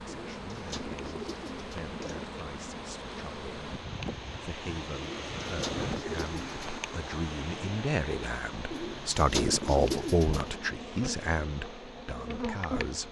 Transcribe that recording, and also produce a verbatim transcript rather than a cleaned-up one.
Their prices for trouble. The Haven of Fern and A Dream in Dairyland, studies of walnut trees and dun cows.